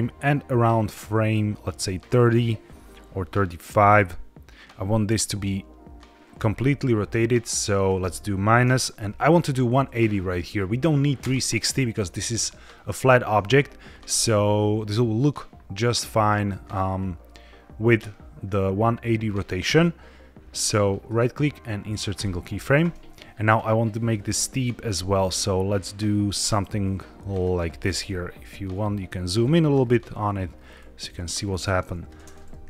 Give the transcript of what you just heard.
and around frame, let's say 30 or 35, I want this to be completely rotated. So let's do minus, and I want to do 180 right here. We don't need 360 because this is a flat object, so this will look just fine with the 180 rotation. So right click and insert single keyframe, and now I want to make this steep as well, so let's do something like this here. If you want, you can zoom in a little bit on it so you can see what's happened.